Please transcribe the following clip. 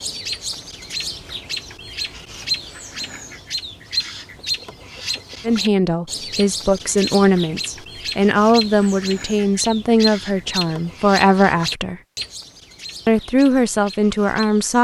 and handle his books and ornaments, and all of them would retain something of her charm forever after. Mother threw herself into her arms